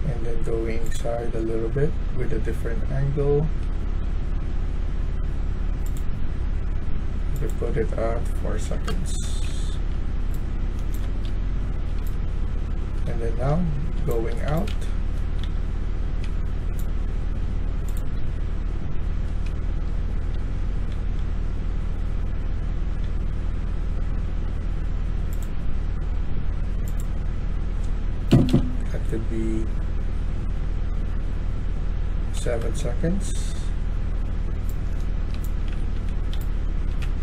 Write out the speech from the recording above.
and then going inside a little bit with a different angle. We put it at 4 seconds. And then now going out, that could be 7 seconds.